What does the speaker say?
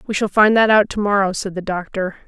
"We shall find that out tomorrow," said the doctor.